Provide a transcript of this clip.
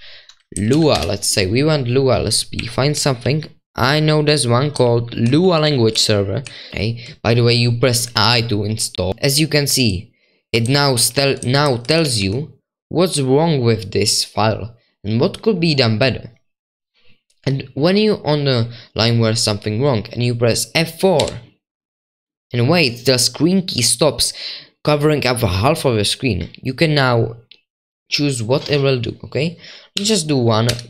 Lua, let's say we want Lua LSP. Find something. I know there's one called Lua language server. Okay, by the way, you press I to install. As you can see, it now tells you what's wrong with this file and what could be done better. And when you're on the line where something wrong and you press F4 and wait till screen key stops covering up half of the screen, you can now choose what it will do. Okay, let's just do one